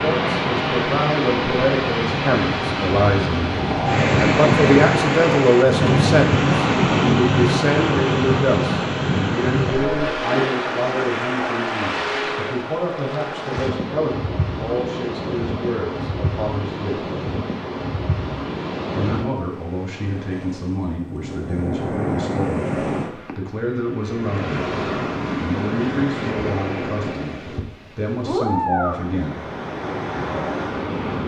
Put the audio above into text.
The value of poetical attempts arising, but for the accidental arrest of sentence, he would descend into the dust. But we put up perhaps the most eloquent of all Shakespeare's words upon his lips. And her mother, although she had taken some money, which the Doones had stolen, declared that it was enough, and though the increase was a long custom, that must soon fall off again.